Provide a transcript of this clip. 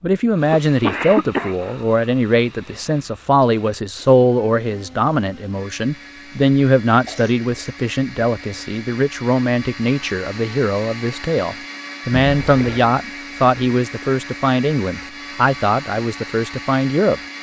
But if you imagine that he felt a fool, or at any rate that the sense of folly was his sole or his dominant emotion, then you have not studied with sufficient delicacy the rich romantic nature of the hero of this tale. The man from the yacht thought he was the first to find England. I thought I was the first to find Europe.